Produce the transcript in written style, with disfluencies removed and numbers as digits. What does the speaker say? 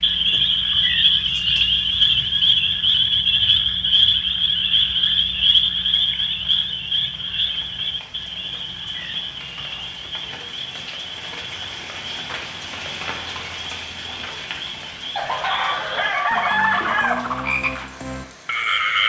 (no speech)